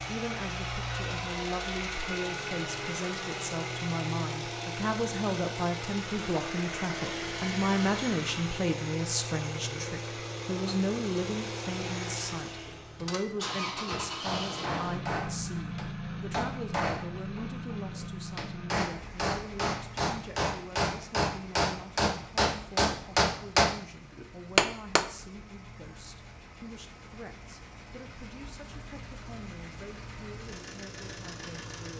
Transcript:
Even as the picture of her lovely, pale face presented itself to my mind, a cab was held up by a temporary block in the traffic, and my imagination played me a strange trick. There was no living thing in sight. The road was empty as far as the eye could see. The travellers, however, were immediately lost to sight in the rear, and I was left to conjecture whether this had been or not an uncommon form of optical illusion, or whether I had seen a ghost. Foolish threats! Could have produced such effect upon me as those cool and carefully calculated words.